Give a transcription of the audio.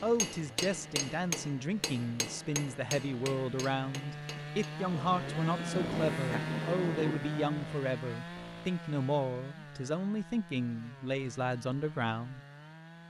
Oh, 'tis jesting, dancing, drinking, spins the heavy world around. If young hearts were not so clever, oh, they would be young forever. Think no more, 'tis only thinking lays lads underground.